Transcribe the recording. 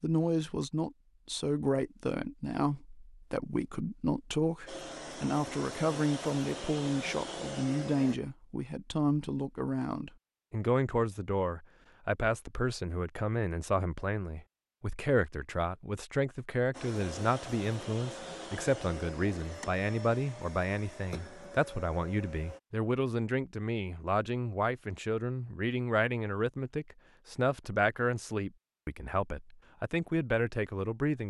The noise was not so great though now that we could not talk, and after recovering from the appalling shock of the new danger, we had time to look around. In going towards the door, I passed the person who had come in and saw him plainly. With character, Trot, with strength of character that is not to be influenced, except on good reason, by anybody or by anything. That's what I want you to be. Their wittles and drink to me, lodging, wife and children, reading, writing, and arithmetic, snuff, tobacco, and sleep. We can help it. I think we had better take a little breathing